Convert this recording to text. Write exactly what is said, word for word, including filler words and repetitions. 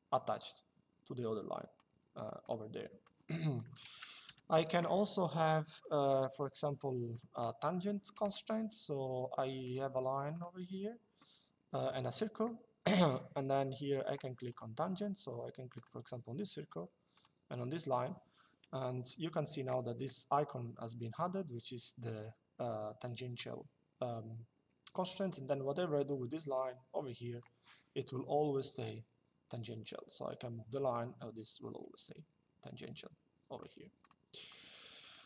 attached to the other line uh, over there. I can also have, uh, for example, a tangent constraint. So I have a line over here uh, and a circle, and then here I can click on tangent. So I can click, for example, on this circle and on this line, and you can see now that this icon has been added, which is the uh, tangential um, constraint. And then whatever I do with this line over here, it will always stay tangential. So I can move the line, and this will always stay tangential over here.